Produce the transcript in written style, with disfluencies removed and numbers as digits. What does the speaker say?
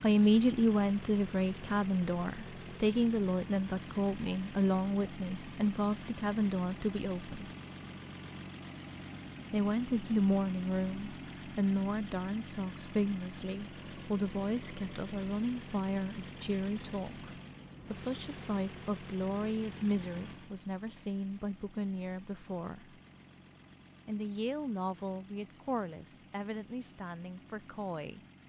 I immediately went to the great cabin door, taking the lieutenant that called me along with me, and caused the cabin door to be opened. They went into the morning room, and Nora darned socks vigorously, while the boys kept up a running fire of cheery talk. But such a sight of glory and misery was never seen by buccaneer before. In the Yale novel we had Corliss evidently standing for coy,